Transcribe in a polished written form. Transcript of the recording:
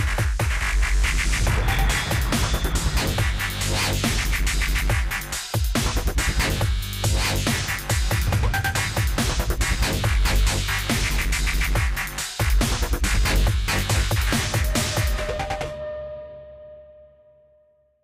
(no speech)